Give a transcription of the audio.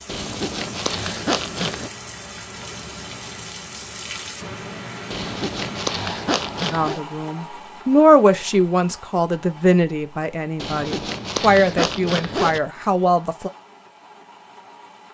Around the room. Nor was she once called a divinity by anybody. Inquire that you inquire how well the